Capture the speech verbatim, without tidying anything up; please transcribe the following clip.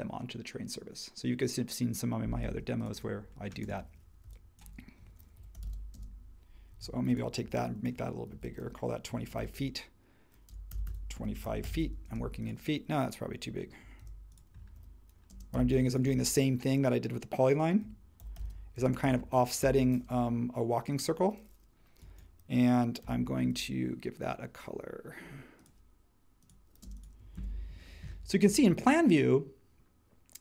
them onto the train service. So you guys have seen some of my other demos where I do that. So maybe I'll take that and make that a little bit bigger. Call that twenty-five feet. twenty-five feet. I'm working in feet. No, that's probably too big. What I'm doing is I'm doing the same thing that I did with the polyline. Is I'm kind of offsetting um, a walking circle. And I'm going to give that a color. So you can see in plan view,